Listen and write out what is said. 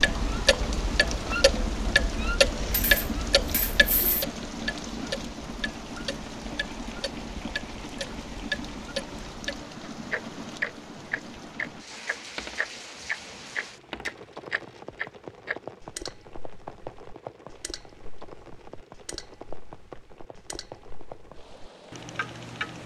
(no speech)